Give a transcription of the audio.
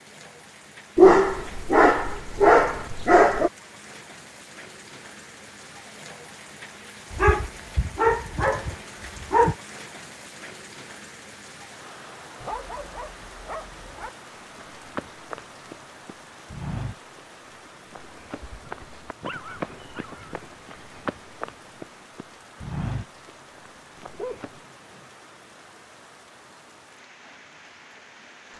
(no speech)